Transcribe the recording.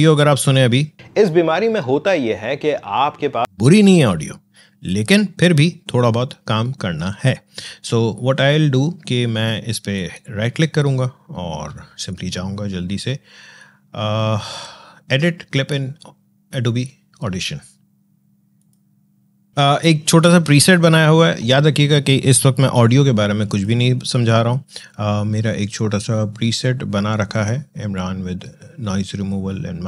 अगर आप सुने अभी, इस बीमारी में होता यह है कि आपके पास बुरी नहीं है ऑडियो, लेकिन फिर भी थोड़ा बहुत काम करना है। So what I will do कि मैं इस पे राइट क्लिक करूँगा और सिंपली जाऊँगा जल्दी से एडिट क्लिप इन एडोबी ऑडिशन। एक छोटा सा प्रीसेट बनाया हुआ है। याद रखिएगा कि इस वक्त मैं ऑडियो के बारे में कुछ भी नहीं समझा रहा हूँ। मेरा एक छोटा सा प्रीसेट बना रखा है, Imran with noise removal and